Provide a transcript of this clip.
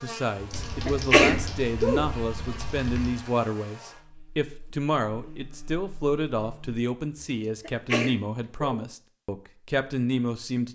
Besides, it was the last day the Nautilus would spend in these waterways. If, tomorrow, it still floated off to the open sea as Captain Nemo had promised, Captain Nemo seemed